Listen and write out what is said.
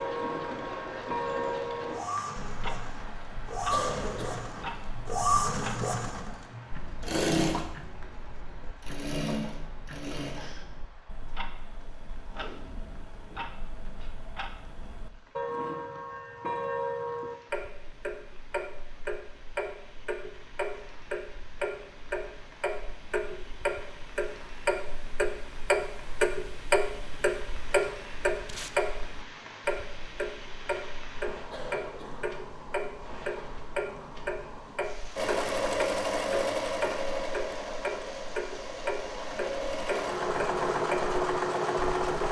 (no speech)